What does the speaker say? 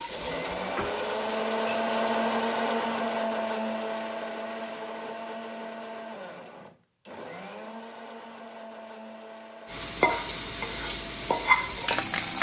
(no speech)